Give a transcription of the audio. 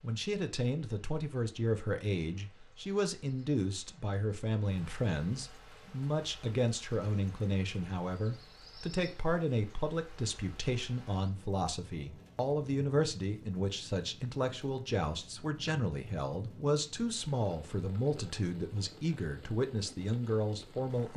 When she had attained the 21st year of her age, she was induced by her family and friends, much against her own inclination, however, to take part in a public disputation on philosophy. All of the university, in which such intellectual jousts were generally held, was too small for the multitude that was eager to witness the young girl's formal